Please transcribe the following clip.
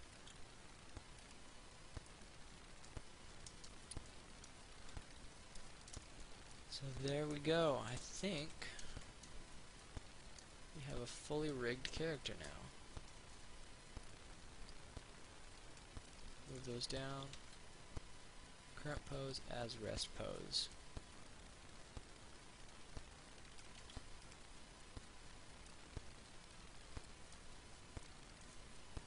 So there we go. I think we have a fully rigged character now. Move those down. Current pose as rest pose.